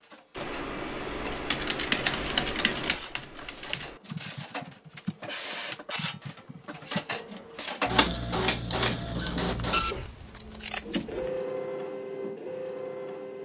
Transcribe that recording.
(no speech)